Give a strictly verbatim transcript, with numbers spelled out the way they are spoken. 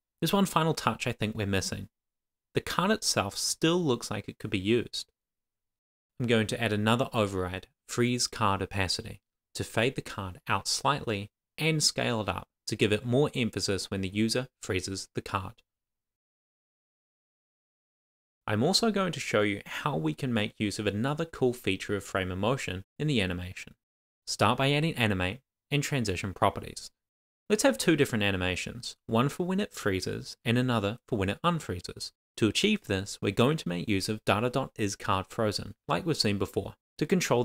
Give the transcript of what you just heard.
There's one final touch I think we're missing. The card itself still looks like it could be used. I'm going to add another override, freeze card opacity, to fade the card out slightly and scale it up to give it more emphasis when the user freezes the card. I'm also going to show you how we can make use of another cool feature of frame of motion in the animation. Start by adding animate and transition properties. Let's have two different animations, one for when it freezes and another for when it unfreezes. To achieve this, we're going to make use of data.isCardFrozen, like we've seen before, to control